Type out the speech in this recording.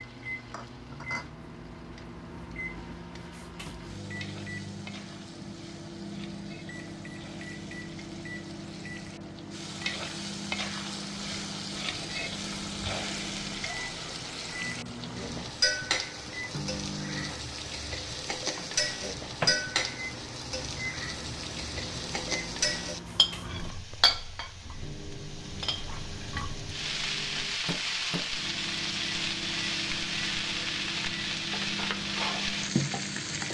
(no speech)